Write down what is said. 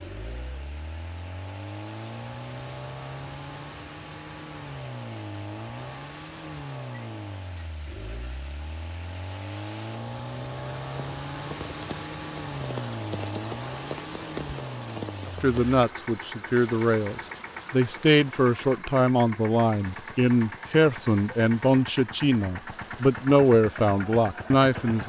After the nuts would secure the rails, they stayed for a short time on the line, in Kherson and Donshchina, but nowhere found luck. Knife in his